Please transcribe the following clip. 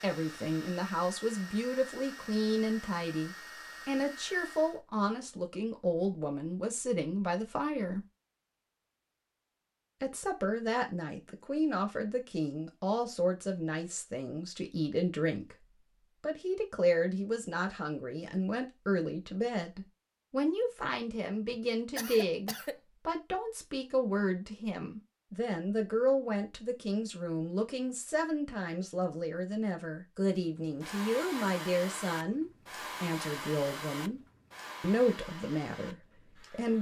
Everything in the house was beautifully clean and tidy, and a cheerful, honest-looking old woman was sitting by the fire. At supper that night, the queen offered the king all sorts of nice things to eat and drink, but he declared he was not hungry and went early to bed. "When you find him, begin to dig, but don't speak a word to him." Then the girl went to the king's room, looking 7 times lovelier than ever. "Good evening to you, my dear son," answered the old woman. Note of the matter, and